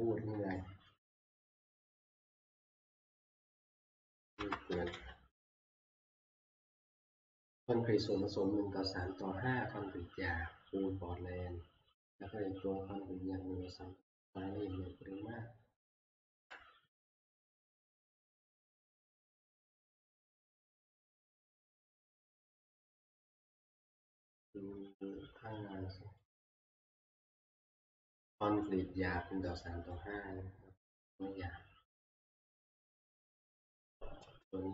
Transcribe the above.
พูดนี่ไงคอนกรีตส่วนผสม1:3:5คอนกรีตหยาบปูนปอร์ตแลนด์แล้วก็อีกตัวคอนกรีตหยาบ1:3รายละเอียดในปริมาตรดูข้างงานคอนกรีตหยาบ1:3:5ไม่หยาบ